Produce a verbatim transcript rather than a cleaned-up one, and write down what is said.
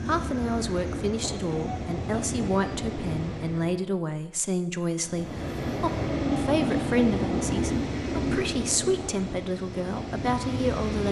Half an hour's work finished it all, and Elsie wiped her pen and laid it away, saying joyously, "Oh, favourite friend of Elsie's, a pretty sweet-tempered little girl, about a year older than